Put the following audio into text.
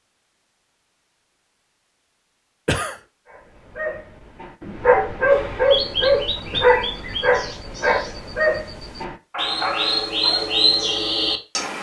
(no speech)